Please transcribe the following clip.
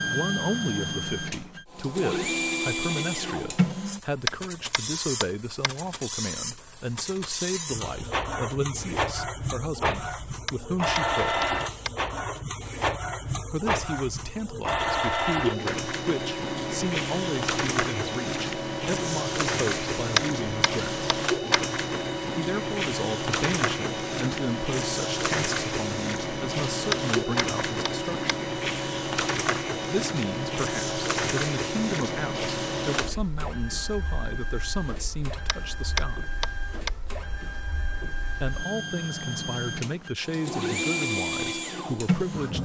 One only of the 50, to wit, Hypermnestra, had the courage to disobey this unlawful command, and so saved the life of Lynceus, her husband, with whom she fled. For this he was tantalized with food and drink, which, seeming always to be within his reach, never mocked his hopes by eluding his grasp. He therefore resolved to banish him, and to impose such tasks upon him as must certainly bring about his destruction. This means, perhaps, that in the kingdom of Atlas there were some mountains so high that their summits seemed to touch the sky. And all things conspired to make the shades of the good and wise, who were privileged